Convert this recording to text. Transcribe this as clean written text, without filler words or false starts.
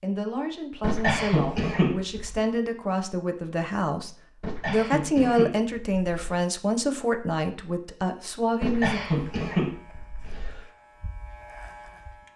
In the large and pleasant salon, which extended across the width of the house, the Ratignolles entertained their friends once a fortnight with a soirée musicale.